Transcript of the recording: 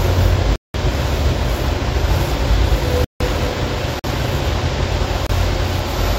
(no speech)